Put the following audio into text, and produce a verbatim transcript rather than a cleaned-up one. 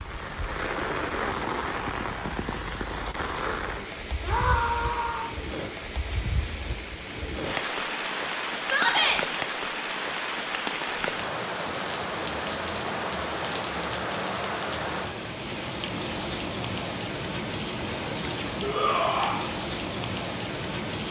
(no speech)